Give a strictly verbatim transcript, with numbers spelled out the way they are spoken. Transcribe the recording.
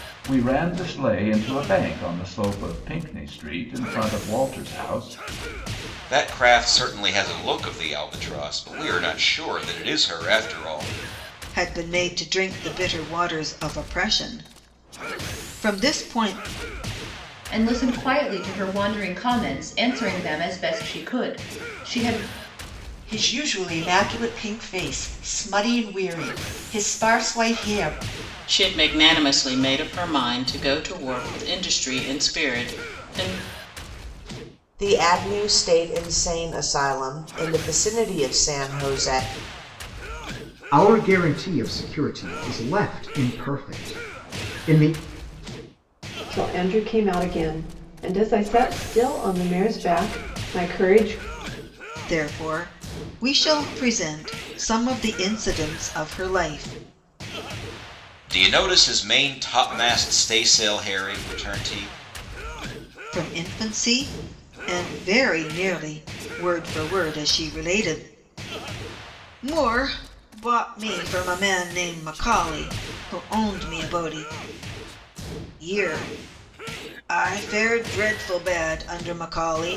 We ran the sleigh into a bank on the slope of Pinckney Street in front of Walter's house. That craft certainly has a look of the Albatross, but we are not sure that it is her after all. Had been made to drink the bitter waters of oppression. From this point... and listened quietly to her wandering comments, answering them as best she could. She had... his usually immaculate pink face, smutty and weary, his sparse white hair. She had magnanimously made up her mind to go to work with industry and spirit, and... the Avenue State Insane Asylum in the vicinity of San Jose. Our guarantee of security is left imperfect. In the... So Andrew came out again, and as I sat still on the mare's back, my courage... Therefore, we shall present some of the incidents of her life. Do you notice his main topmast staysail, Harry? Returned he. From infancy, and very nearly, word for word as she related. Moore bought me from a man named Macaulay, who owned me about a year. I fared dreadful bad under Macaulay.